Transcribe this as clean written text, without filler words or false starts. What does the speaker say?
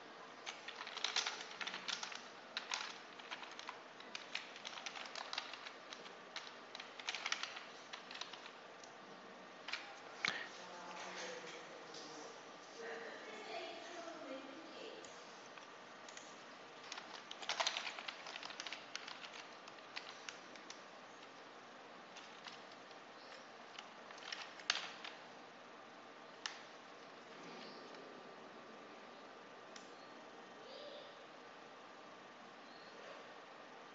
(no speech)